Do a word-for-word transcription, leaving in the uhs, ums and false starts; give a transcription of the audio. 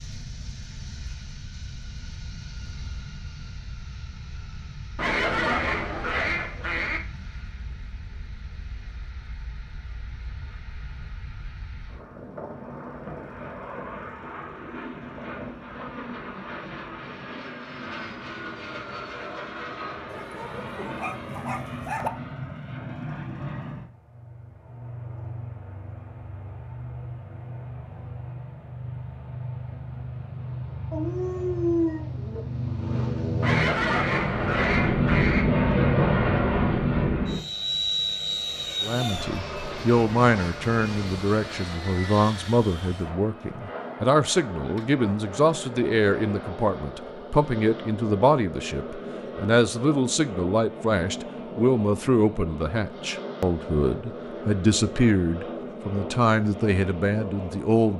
Calamity. The old miner turned in the direction where Yvonne's mother had been working. At our signal, Gibbons exhausted the air in the compartment, pumping it into the body of the ship, and as the little signal light flashed, Wilma threw open the hatch. Childhood had disappeared from the time that they had abandoned the old